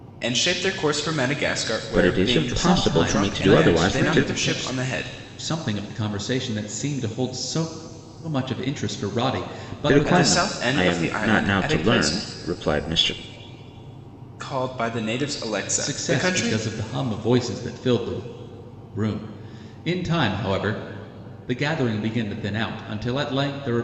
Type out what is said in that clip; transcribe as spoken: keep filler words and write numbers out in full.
and shape their course for Madagascar. But it is impossible for me to do otherwise. They now get their ship on the head. Something of the conversation that seemed to hold so much of interest for Roddy, but at the south end of the island, not now to learn, replied Mister called by the natives Alexa. Success the country? Because of the hum of voices that filled the room. In time, however, the gathering began to thin out, until at length there